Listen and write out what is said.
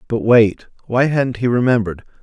But wait, why hadn't he remembered?